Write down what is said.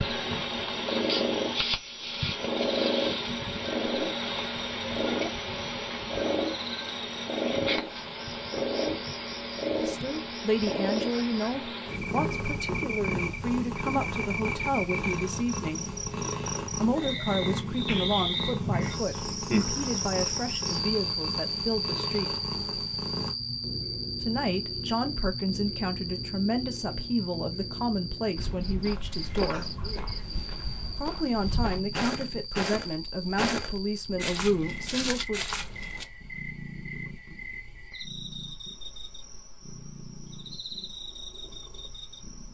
Lady Angela, you know, wants particularly for you to come up to the hotel with me this evening. A motor car was creeping along foot by foot, impeded by a freshet of vehicles that filled the street. Tonight, John Perkins encountered a tremendous upheaval of the commonplace when he reached his door. Promptly on time, the counterfeit presentment of Mounted Policeman Awu singles were...